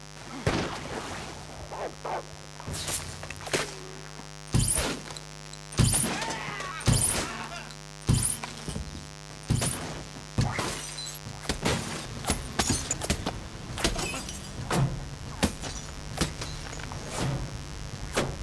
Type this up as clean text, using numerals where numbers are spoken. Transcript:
(no speech)